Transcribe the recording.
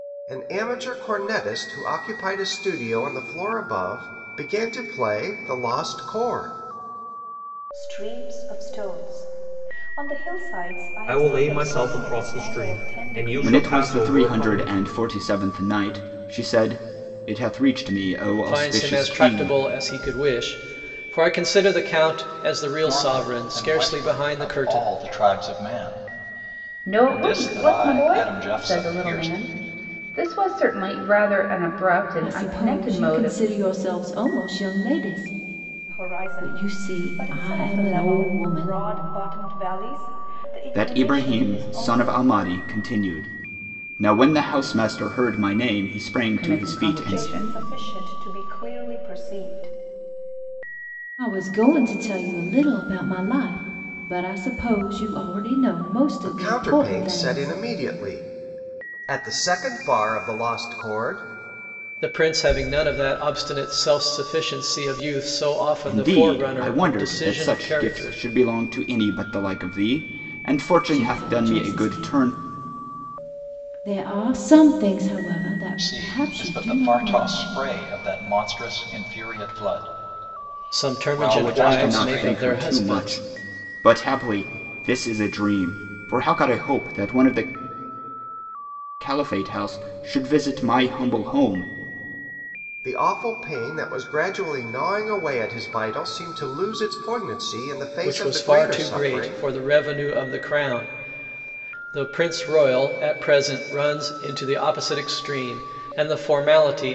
An amateur cornetist who occupied a studio on the floor above began to play The Lost Chord. Streams of stones. On the hillsides, I will lay myself across the stream, and you shall pass over. When it was the 347th night, she said, "It hath reached me, O auspicious King." Finds him as tractable as he could wish, for I consider the Count as the real sovereign, scarcely behind the curtain. All the tribes of man. No, it wasn't, my boy, said the little man. This was certainly rather an abrupt and unconnected mode of... consider yourselves almost young ladies. Horizon. But you see, I am an old woman. Broad-bottomed valleys, that Ibrahim, son of Al-Mahdi, continued. Now when the housemaster heard my name, he sprang to his feet and said, sufficient to be clearly perceived. I was going to tell you a little about my life, but I suppose you already know most of the counterpaint set in immediately. At the second bar of The Lost Chord, the prince having none of that obstinate self-sufficiency of youth so often the forerunner of decision of character. Indeed, I wondered that such gifts should belong to any but the like of thee, and fortune hath done me a good turn. There are some things, however, that perhaps you but the far-tossed spray of that monstrous, infuriate flood. Some termagant wives make of their husbands. But happily, this is a dream, for how could I hope that one of the Caliphate house should visit my humble home? The awful pain that was gradually gnawing away at his vitals seemed to lose its poignancy in the face of the greater suffering. Which was far too great for the revenue of the crown. The Prince Royal, at present, runs into the opposite extreme, and the formality